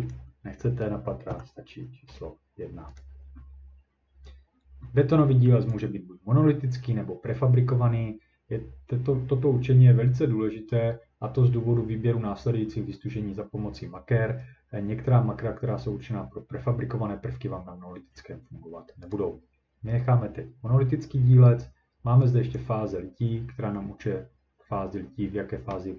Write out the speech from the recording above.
Nechcete na patra, stačí číslo 1. Betonový dílec může být buď monolitický nebo prefabrikovaný. Toto učení je velice důležité, a to z důvodu výběru následujících vystužení za pomocí makér. Některá makra, která jsou určená pro prefabrikované prvky, vám na monolitickém fungovat nebudou. My necháme teď monolitický dílec. Máme zde ještě fáze lití, která nám určuje fázi lití, v jaké fázi